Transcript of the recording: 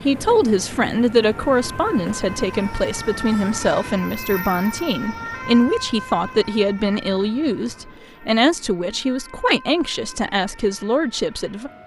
He told his friend that a correspondence had taken place between himself and Mr. Bonteen, in which he thought that he had been ill-used, and as to which he was quite anxious to ask his lordship's advice.